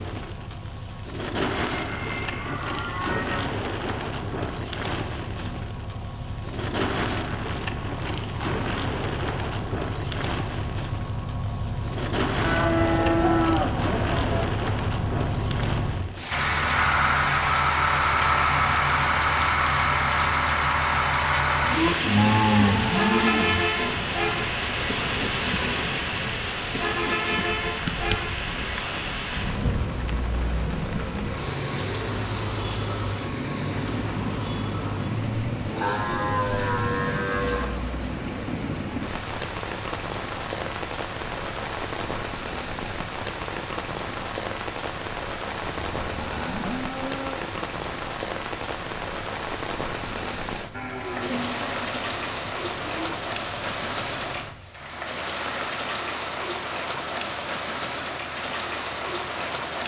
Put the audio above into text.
(no speech)